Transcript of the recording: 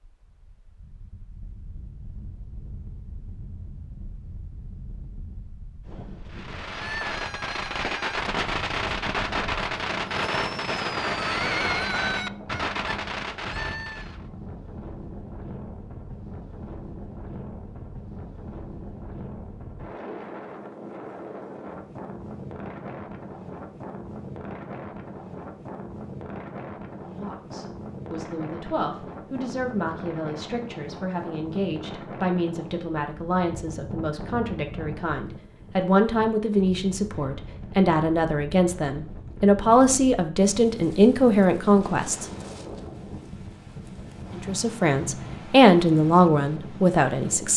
Was Louis XII, who deserved Machiavelli's strictures for having engaged, by means of diplomatic alliances of the most contradictory kind, at one time with the Venetian support, and at another against them, in a policy of distant and incoherent conquests, interests of France, and, in the long run, without any success.